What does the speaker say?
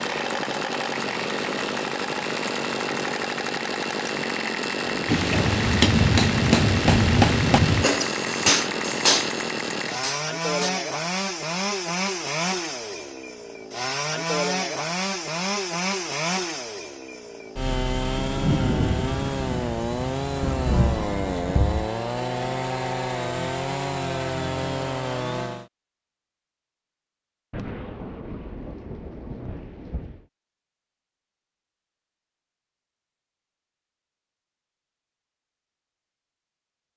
(no speech)